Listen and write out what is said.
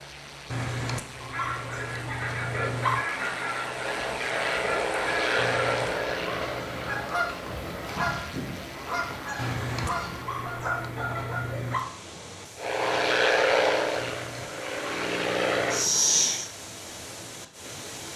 (no speech)